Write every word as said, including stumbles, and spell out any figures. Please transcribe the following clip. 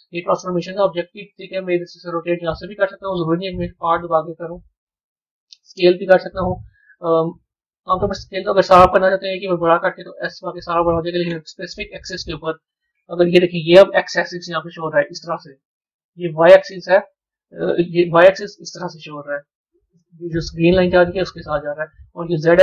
ये ट्रांसफॉर्मेशन का ऑब्जेक्टिव ठीक है, मैं इधर से रोटेट यहाँ से भी कर सकता हूँ, जरूरी नहीं मैं पार्ट दबा के करूँ, स्केल भी कर सकता हूँ। आमतौर पर स्केल तो अगर सारा करना चाहते हैं कि मैं बड़ा करके तो एस वाके सारा बड़ा हो जाएगा, लेकिन स्पेसिफिक एक्सिस के ऊपर अगर ये देखिए ये अब एक्स एक्सिस यहाँ पे शो हो रहा है इस तरह से, ये वाई एक्सिस है, ये वाई एक्सिस इस तरह से शो हो रहा है, जो ग्रीन लाइन जा रही है उसके साथ जा रहा है, और ये जेड